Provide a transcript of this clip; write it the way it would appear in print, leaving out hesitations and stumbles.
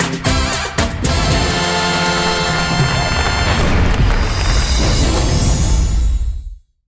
(no speech)